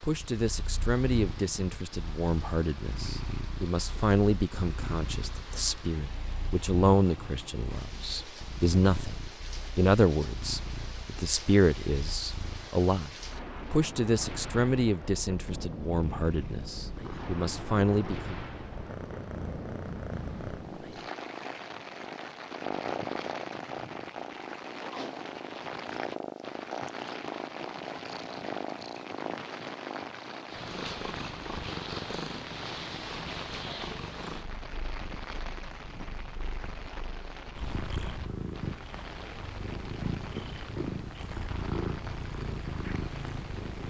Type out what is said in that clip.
Pushed to this extremity of disinterested warm-heartedness, we must finally become conscious that the spirit, which alone the Christian loves, is nothing. In other words, that the spirit is alive. Pushed to this extremity of disinterested warm-heartedness, we must finally become...